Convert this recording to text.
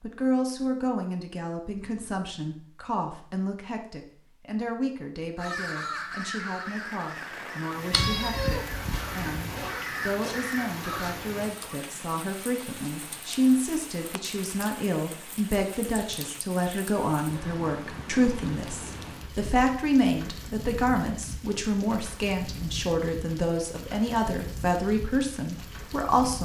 But girls who are going into galloping consumption cough and look hectic, and are weaker day by day, and she had no cough, nor was she hectic, and, though it was known that Dr. Redcliffe saw her frequently, she insisted that she was not ill, and begged the Duchess to let her go on with her work. Truth in this. The fact remained that the garments, which were more scant and shorter than those of any other feathery person, were also